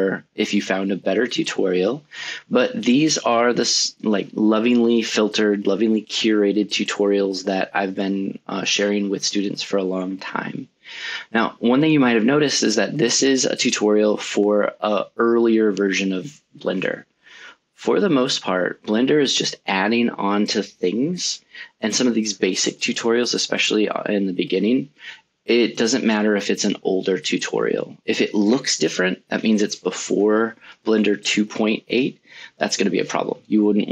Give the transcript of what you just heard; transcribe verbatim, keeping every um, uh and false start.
if you found a better tutorial, but these are the like lovingly filtered, lovingly curated tutorials that I've been uh, sharing with students for a long time. Now, one thing you might have noticed is that this is a tutorial for an earlier version of Blender. For the most part, Blender is just adding on to things, and some of these basic tutorials, especially in the beginning, it doesn't matter if it's an older tutorial. If it looks different, that means it's before Blender two point eight. That's going to be a problem. You wouldn't